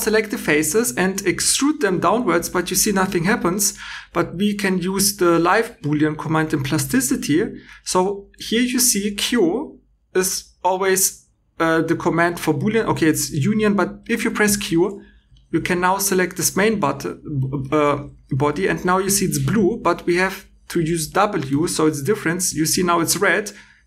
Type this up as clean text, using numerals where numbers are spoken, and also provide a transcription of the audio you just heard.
select the faces and extrude them downwards, but you see nothing happens. But we can use the live Boolean command in plasticity. So here you see Q is always the command for Boolean. Okay, it's union, but if you press Q, you can now select this main body, and now you see it's blue, but we have to use W, so it's different. You see now it's red.